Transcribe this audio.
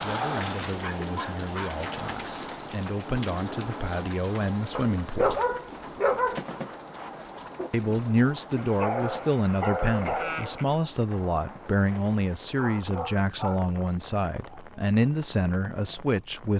The other end of the room was nearly all glass, and opened on to the patio and the swimming pool. The table nearest the door was still another panel, the smallest of the lot, bearing only a series of jacks along one side, and in the center a switch with